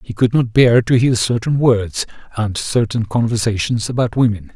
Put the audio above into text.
He could not bear to hear certain words and certain conversations about women.